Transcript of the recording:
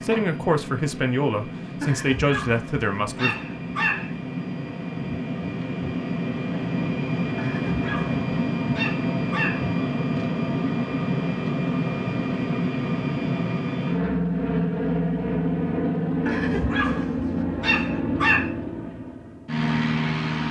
setting a course for Hispaniola, since they judged that thither must move.